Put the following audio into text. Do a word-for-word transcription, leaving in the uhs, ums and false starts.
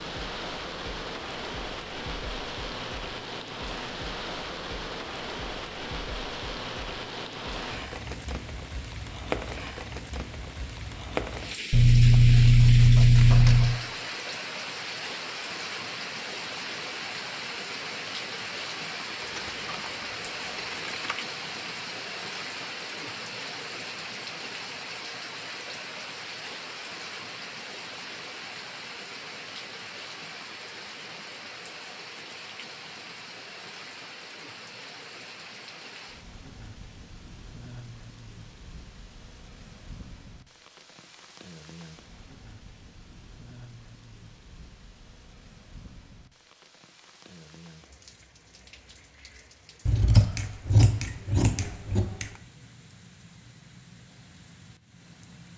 (no speech)